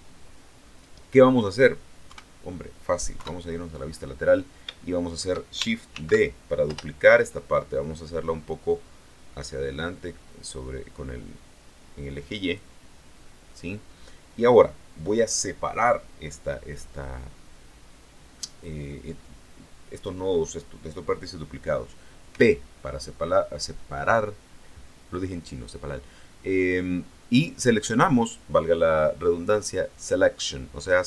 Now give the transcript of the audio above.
¿Qué vamos a hacer? Hombre, fácil. Vamos a irnos a la vista lateral y vamos a hacer Shift D para duplicar esta parte. Vamos a hacerla un poco hacia adelante en el eje Y, ¿sí? Y ahora voy a separar estos nodos, estos vértices duplicados. P para separar, lo dije en chino, separar. Y seleccionamos, valga la redundancia, Selection, o sea,